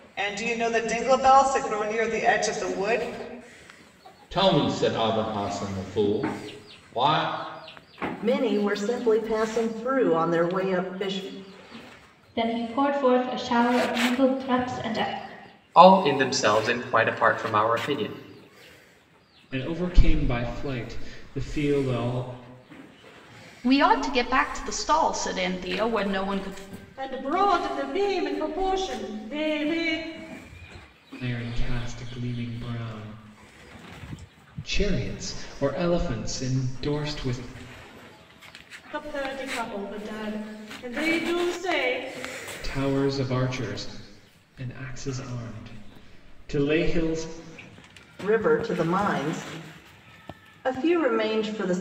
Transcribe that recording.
And do you know the dingle bells that grow near the edge of the wood? Tell me, said Abu Hassan the fool. Why? Many were simply passing through on their way up fishing. Then he poured forth a shower of mingled threats and all in themselves and quite apart from our opinion. And overcame by flight the field all. We ought to get back to the stall, said Anthea, when no one could. And broad in the beam in proportion, David. Iron cast a gleaming brown. Chariots or elephants endorsed with. A 30 couple, Madame, and they do say. Towers of archers and axes armed. To lay hills. River to the mines. A few remained for the